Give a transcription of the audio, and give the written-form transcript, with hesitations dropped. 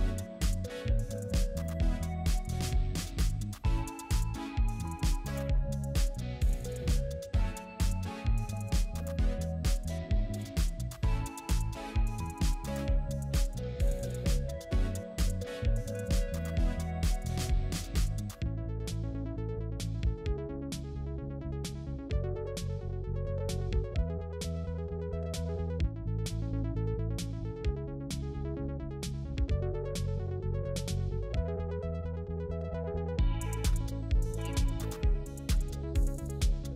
(no speech)